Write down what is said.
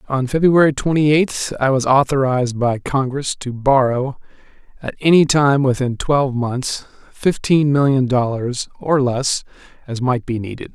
On February 28th, I was authorized by Congress to borrow, at any time within 12 months, $15 million or less, as might be needed.